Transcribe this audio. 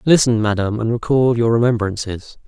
Listen, madam, and recall your remembrances.